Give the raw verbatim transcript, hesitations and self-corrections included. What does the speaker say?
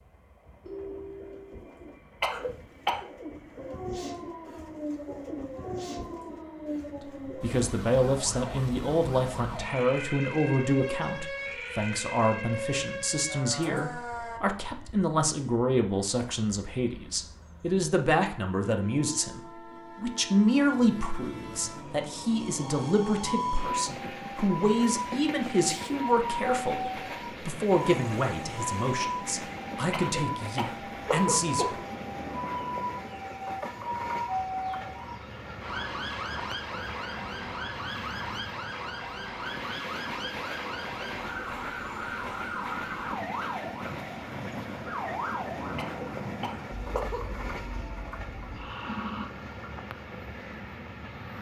Because the bailiffs that in the old life lent terror to an overdue account, thanks to our beneficent systems here, are kept in the less agreeable sections of Hades. It is the back number that amuses him, which merely proves that he is a deliberative person who weighs even his humor carefully before giving way to his emotions. I could take you and Caesar.